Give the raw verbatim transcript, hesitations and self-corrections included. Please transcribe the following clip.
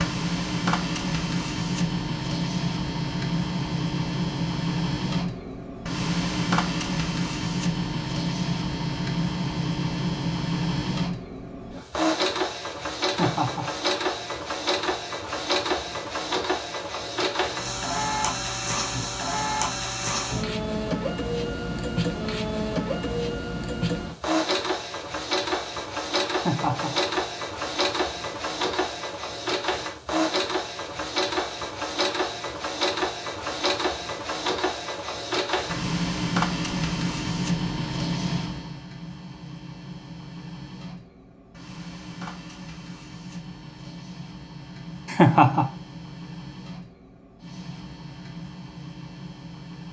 Ha ha ha.